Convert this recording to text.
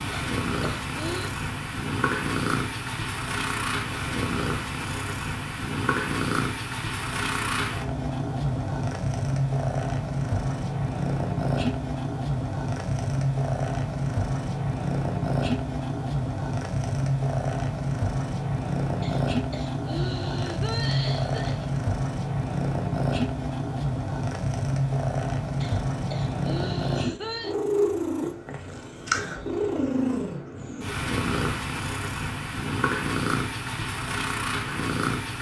(no speech)